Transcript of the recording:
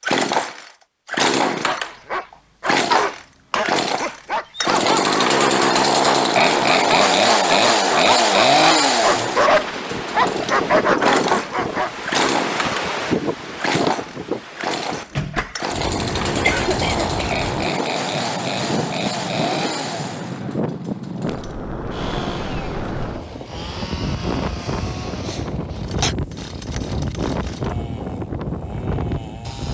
(no speech)